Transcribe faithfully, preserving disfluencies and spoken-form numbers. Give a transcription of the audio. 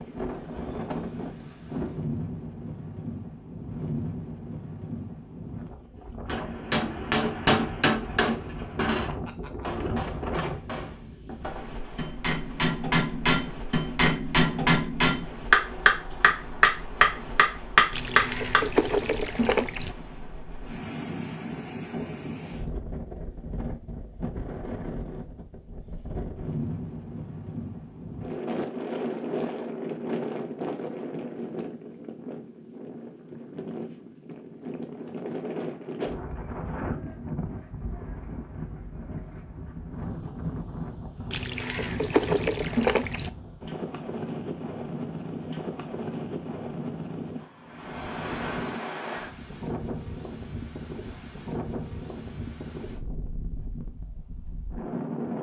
(no speech)